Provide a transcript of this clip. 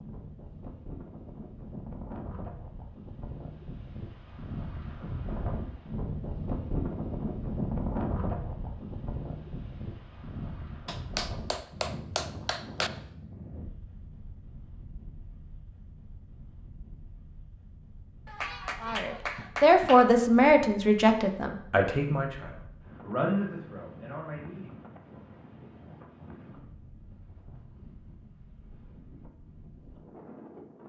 Therefore, the Samaritans rejected them. I take my child, run to the throne, and on my knees.